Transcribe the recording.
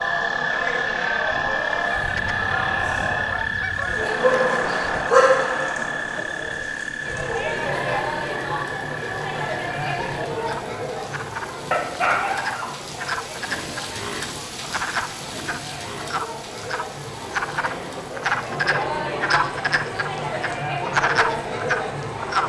(no speech)